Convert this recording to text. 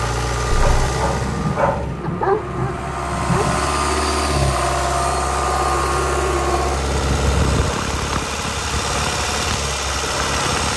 (no speech)